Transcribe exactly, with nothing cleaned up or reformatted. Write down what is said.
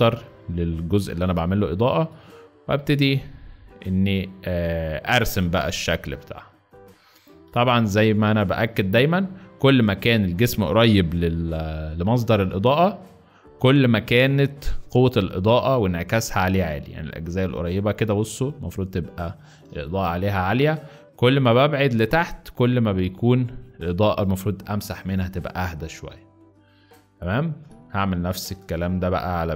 اكتر للجزء اللي انا بعمل له اضاءة، وابتدي اني ارسم بقى الشكل بتاعه. طبعا زي ما انا باكد دايما، كل ما كان الجسم قريب لمصدر الاضاءة كل ما كانت قوة الاضاءة وانعكاسها عليه عالي. يعني الاجزاء القريبة كده بصوا المفروض تبقى الاضاءة عليها عالية، كل ما ببعد لتحت كل ما بيكون الاضاءة المفروض امسح منها تبقى اهدى شوية. تمام، هعمل نفس الكلام ده بقى على